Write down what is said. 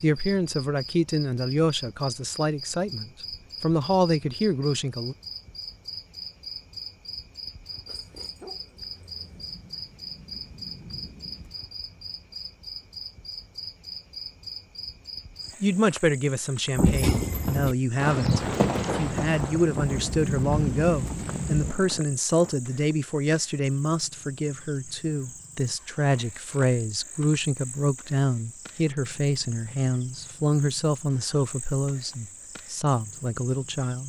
The appearance of Rakitin and Alyosha caused a slight excitement. From the hall they could hear Grushenka. You'd much better give us some champagne. No, you haven't. If you had, you would have understood her long ago. And the person insulted the day before yesterday must forgive her too. This tragic phrase, Grushenka broke down, hid her face in her hands, flung herself on the sofa pillows, and sobbed like a little child.